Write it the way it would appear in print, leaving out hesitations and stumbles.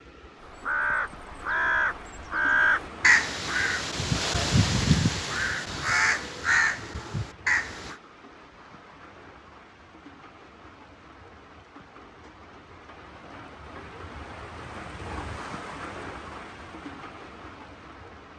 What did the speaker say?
(no speech)